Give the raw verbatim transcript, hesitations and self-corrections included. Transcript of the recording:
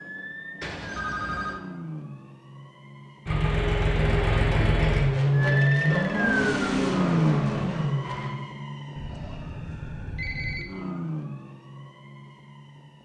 (no speech)